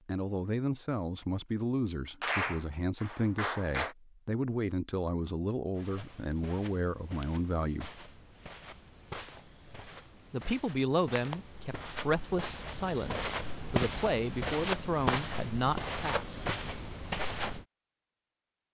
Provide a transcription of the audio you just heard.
and although they themselves must be the losers, which was a handsome thing to say, they would wait until I was a little older and more aware of my own value. The people below them kept breathless silence, for the play before the throne had not passed.